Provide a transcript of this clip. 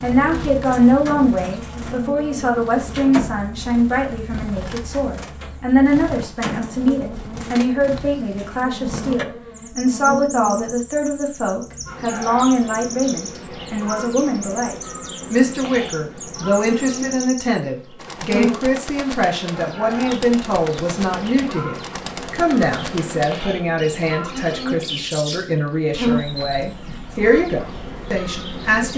And now he had gone no long way before he saw the westering sun shine brightly from a naked sword, and then another sprang up to meet it, and he heard faintly the clash of steel, and saw withal that the third of the folk had long and light raiment, and was a woman belike. Mr. Wicker, though interested and attentive, gave Chris the impression that what he had been told was not new to him. "Come now," he said, putting out his hand to touch Chris's shoulder in a reassuring way. "Here you go. Ask